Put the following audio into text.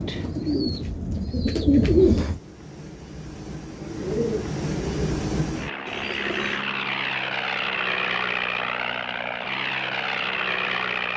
(no speech)